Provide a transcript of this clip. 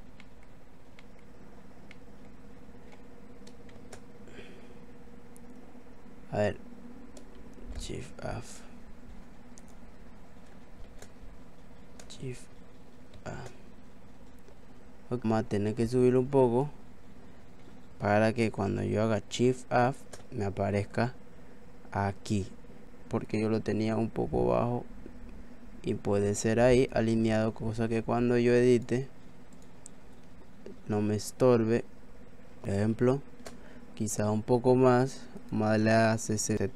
A ver, Shift F. Vamos a tener que subirlo un poco para que cuando yo haga Shift F me aparezca aquí, porque yo lo tenía un poco bajo y puede ser ahí alineado, cosa que cuando yo edite no me estorbe. Por ejemplo, quizá un poco más, vamos a darle a 60.